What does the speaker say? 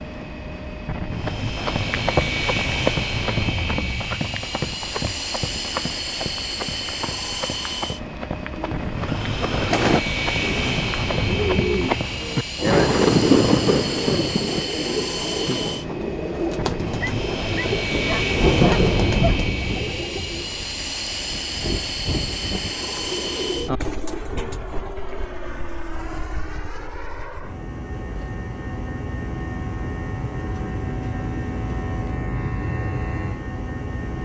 (no speech)